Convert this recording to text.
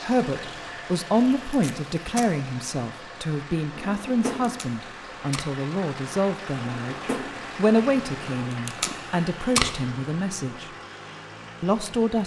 Herbert was on the point of declaring himself to have been Catherine's husband until the law dissolved their marriage, when a waiter came in and approached him with a message. Lost Audacity